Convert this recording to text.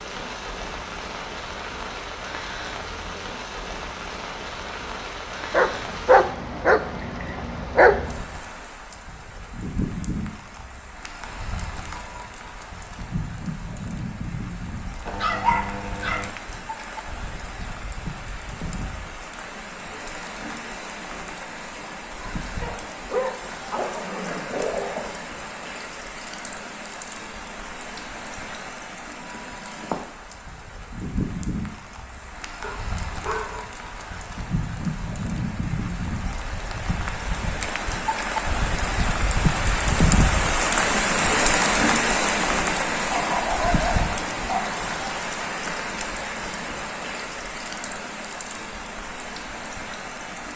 (no speech)